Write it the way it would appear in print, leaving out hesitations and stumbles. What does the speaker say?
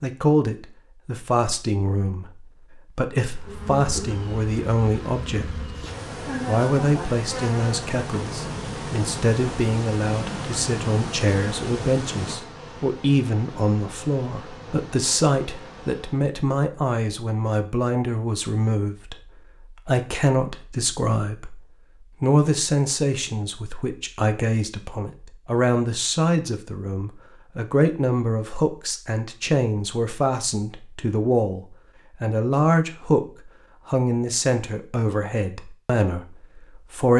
They called it the fasting room. But if fasting were the only object, why were they placed in those kettles instead of being allowed to sit on chairs or benches, or even on the floor? But the sight that met my eyes when my blinder was removed, I cannot describe, nor the sensations with which I gazed upon it. Around the sides of the room, a great number of hooks and chains were fastened to the wall, and a large hook hung in the centre overhead. For